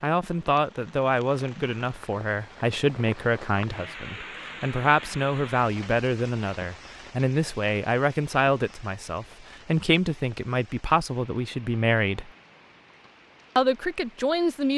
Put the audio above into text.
I often thought that though I wasn't good enough for her, I should make her a kind husband, and perhaps know her value better than another, and in this way I reconciled it to myself, and came to think it might be possible that we should be married. How the cricket joins the music